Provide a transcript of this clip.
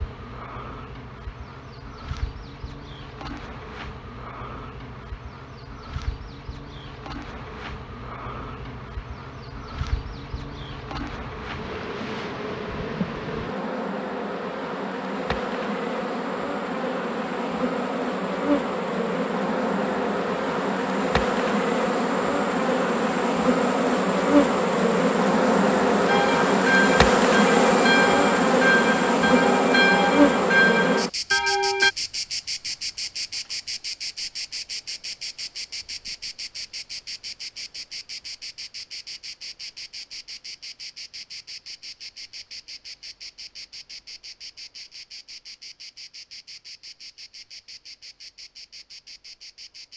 (no speech)